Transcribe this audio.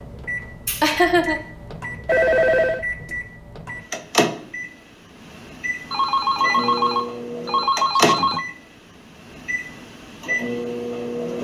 (no speech)